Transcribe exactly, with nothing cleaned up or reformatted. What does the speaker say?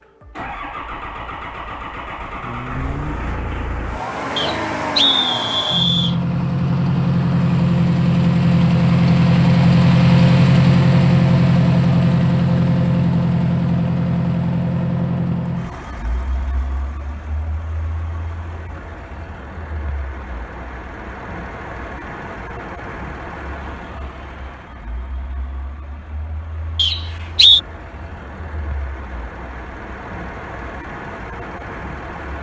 (no speech)